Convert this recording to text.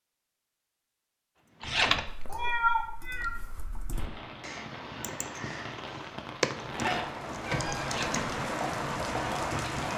(no speech)